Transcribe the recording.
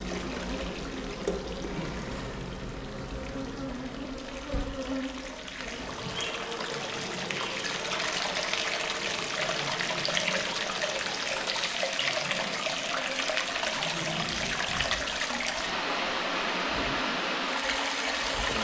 (no speech)